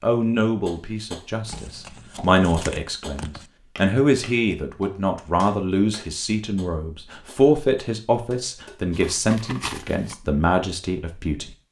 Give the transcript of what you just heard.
O noble piece of justice, mine author exclaims, and who is he that would not rather lose his seat and robes, forfeit his office, than give sentence against the majesty of beauty?